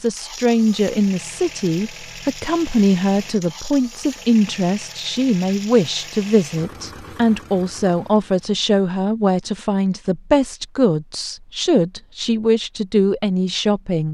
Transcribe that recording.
a stranger in the city, accompany her to the points of interest she may wish to visit, and also offer to show her where to find the best goods, should she wish to do any shopping.